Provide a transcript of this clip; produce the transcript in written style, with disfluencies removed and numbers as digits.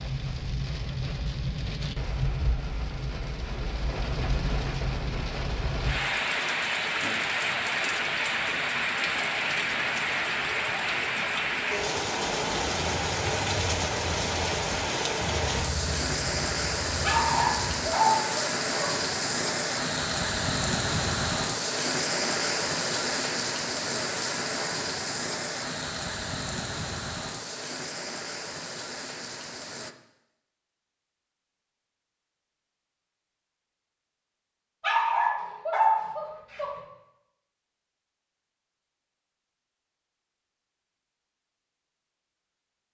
(no speech)